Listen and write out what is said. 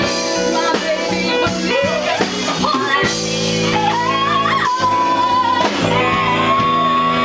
(no speech)